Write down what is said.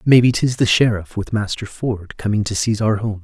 Maybe 'tis the sheriff with Master Ford coming to seize our home.